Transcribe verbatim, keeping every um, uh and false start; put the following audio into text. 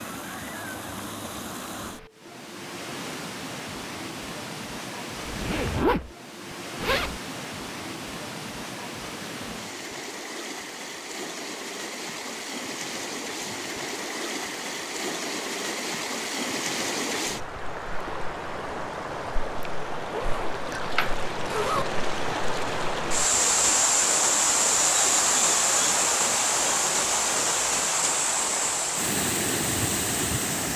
(no speech)